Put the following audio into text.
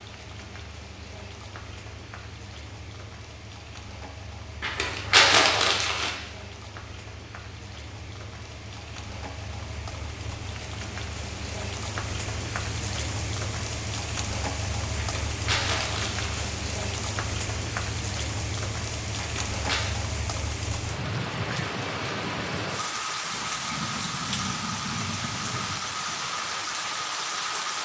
(no speech)